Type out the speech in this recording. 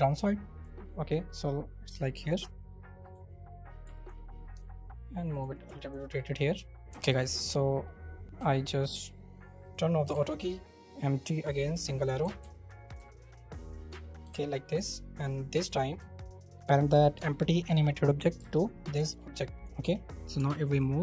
downside. Okay, so it's like here, and move it a little bit, rotate it here. Okay guys, so I just turn off the auto key, empty again, single arrow. Okay, like this, and this time parent that empty animated object to this object. Okay, so now if we move